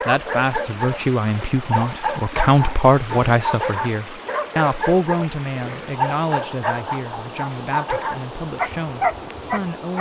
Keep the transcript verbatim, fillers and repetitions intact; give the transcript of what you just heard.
That fast to virtue I impute not, or count part of what I suffer here. Now full grown to man, acknowledged as I hear Of John the Baptist, and in public shown, Son, O